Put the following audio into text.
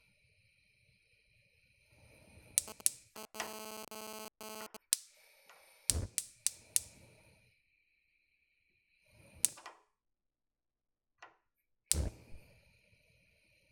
(no speech)